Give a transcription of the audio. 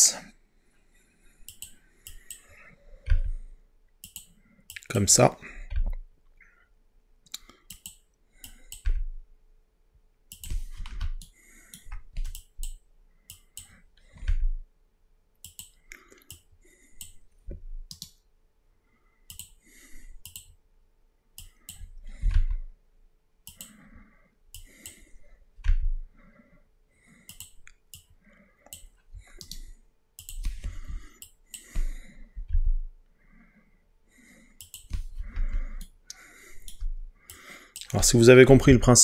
Comme ça. Alors si vous avez compris le principe,